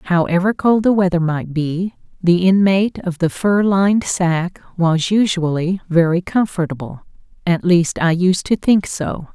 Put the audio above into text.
However cold the weather might be, the inmate of the fur-lined sack was usually very comfortable. At least I used to think so.